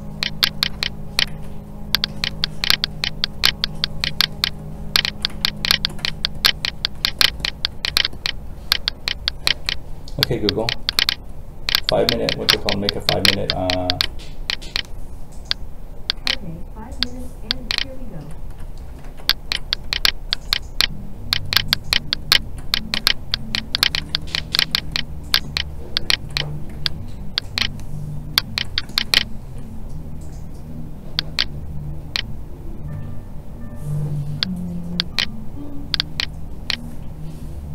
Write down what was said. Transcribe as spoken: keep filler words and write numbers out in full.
Okay, Google, five minute, what's it called, make a five minute, uh... Okay, five minutes and here we go.